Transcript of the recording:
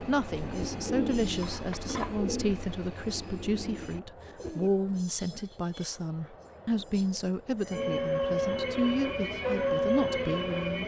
Nothing is so delicious as to set one's teeth into the crisp juicy fruit, warm and scented by the sun. Has been so evidently unpleasant to you, it had better not be, William.